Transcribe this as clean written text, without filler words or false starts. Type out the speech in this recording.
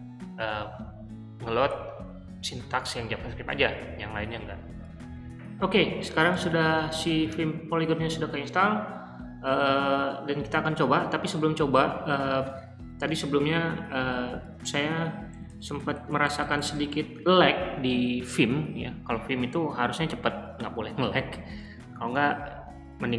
ngeload sintaks yang JavaScript aja, yang lainnya enggak. Oke, sekarang sudah si Vim Polygonnya sudah keinstall, dan kita akan coba. Tapi sebelum coba, tadi sebelumnya saya sempat merasakan sedikit lag di Vim ya. Kalau Vim itu harusnya cepat, nggak boleh nge-lag. Kalau nggak mending